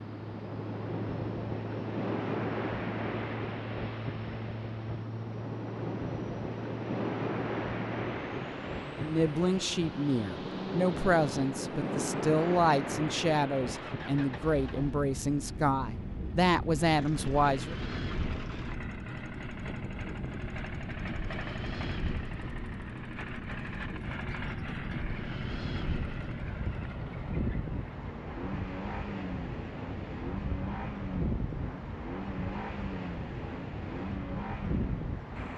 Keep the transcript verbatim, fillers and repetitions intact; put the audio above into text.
Nibbling sheep near. No presence but the still lights and shadows and the great embracing sky. That was Adam's wise.